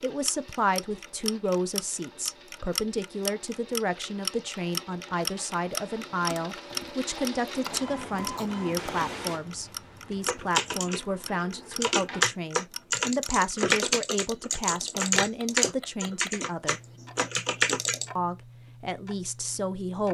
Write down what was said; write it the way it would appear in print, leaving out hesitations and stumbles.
It was supplied with 2 rows of seats, perpendicular to the direction of the train on either side of an aisle, which conducted to the front and rear platforms. These platforms were found throughout the train, and the passengers were able to pass from one end of the train to the other. At least so he hoped.